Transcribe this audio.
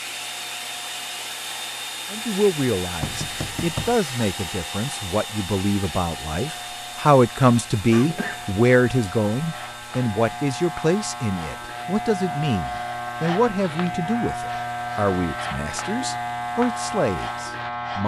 And you will realize it does make a difference what you believe about life, how it comes to be, where it is going, and what is your place in it. What does it mean? And what have we to do with it? Are we its masters or its slaves?